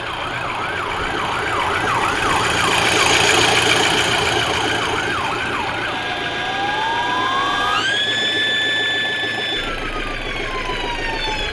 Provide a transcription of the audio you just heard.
(no speech)